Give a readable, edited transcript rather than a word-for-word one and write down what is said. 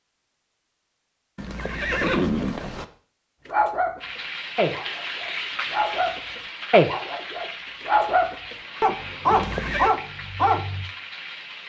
Hey. Hey.